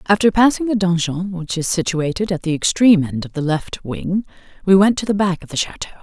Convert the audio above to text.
After passing the donjon, which is situated at the extreme end of the left wing, we went to the back of the chateau.